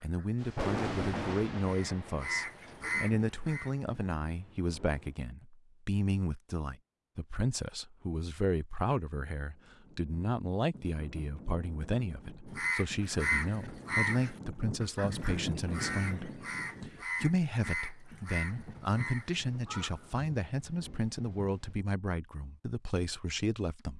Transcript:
and the wind departed with a great noise and fuss, and in the twinkling of an eye he was back again, beaming with delight. The princess, who was very proud of her hair, did not like the idea of parting with any of it, so she said no. At length the princess lost patience and exclaimed, "You may have it, then, on condition that you shall find the handsomest prince in the world to be my bridegroom," to the place where she had left them.